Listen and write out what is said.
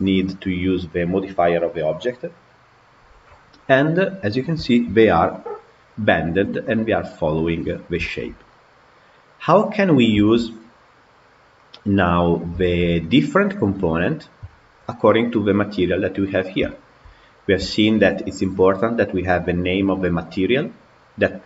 need to use the modifier of the object. And as you can see, they are banded and we are following the shape. How can we use now the different component according to the material that we have here? We have seen that it's important that we have the name of the material that